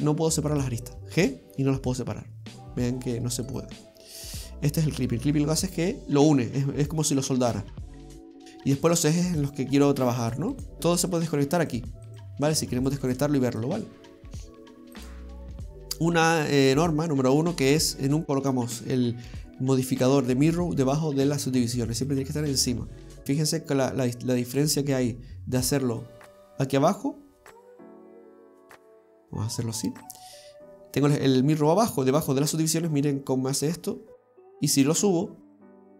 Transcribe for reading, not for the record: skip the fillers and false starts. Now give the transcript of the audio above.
no puedo separar las aristas G y no las puedo separar. Vean que no se puede. Este es el clipping. El clipping lo que hace es que lo une, es como si lo soldara. Y después los ejes en los que quiero trabajar, ¿no? Todo se puede desconectar aquí, ¿vale? Si queremos desconectarlo y verlo, ¿vale? Una norma número 1 que es, colocamos el modificador de mirror debajo de las subdivisiones. Siempre tiene que estar encima. Fíjense que la diferencia que hay de hacerlo aquí abajo. Vamos a hacerlo así. Tengo el mirror abajo, debajo de las subdivisiones. Miren cómo me hace esto. Y si lo subo,